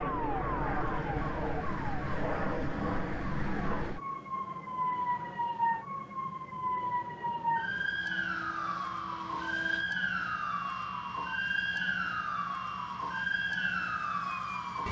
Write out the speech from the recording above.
(no speech)